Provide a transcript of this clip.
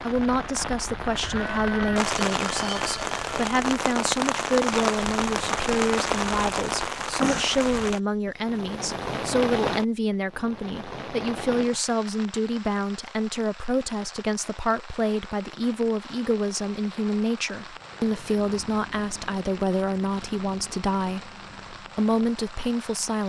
I will not discuss the question of how you may estimate yourselves, but have you found so much goodwill among your superiors and rivals, so much chivalry among your enemies, so little envy in their company, that you feel yourselves in duty bound to enter a protest against the part played by the evil of egoism in human nature? In the field is not asked either whether or not he wants to die. A moment of painful silence